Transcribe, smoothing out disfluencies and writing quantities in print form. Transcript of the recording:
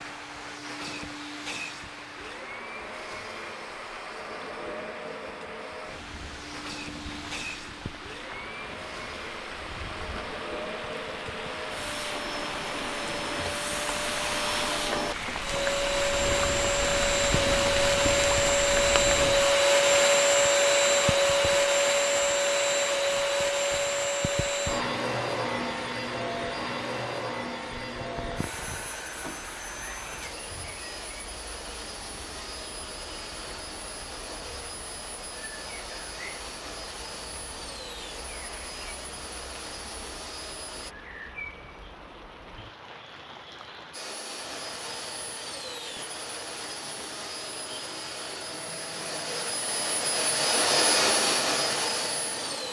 (no speech)